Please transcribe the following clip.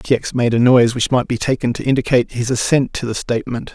PX made a noise which might be taken to indicate his assent to the statement.